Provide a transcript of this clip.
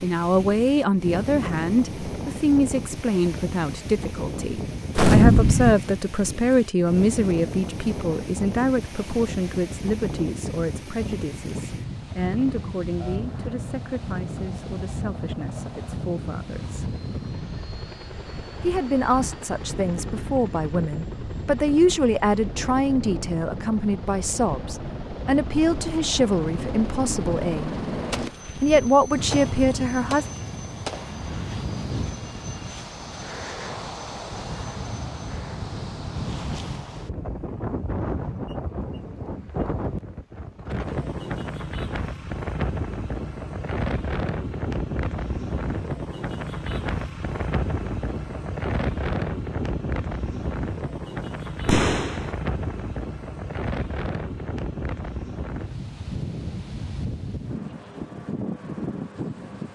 In our way, on the other hand, the thing is explained without difficulty. I have observed that the prosperity or misery of each people is in direct proportion to its liberties or its prejudices, and, accordingly, to the sacrifices or the selfishness of its forefathers. He had been asked such things before by women, but they usually added trying detail accompanied by sobs, and appealed to his chivalry for impossible aid. And yet what would she appear to her husband?